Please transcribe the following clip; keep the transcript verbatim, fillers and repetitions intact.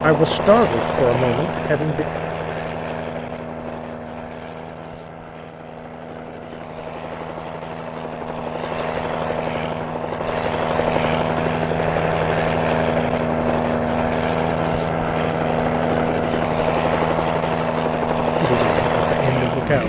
I was startled for a moment, having been... at the end of the couch.